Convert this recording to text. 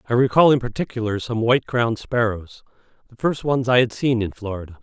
I recall in particular some white-crowned sparrows, the first ones I had seen in Florida.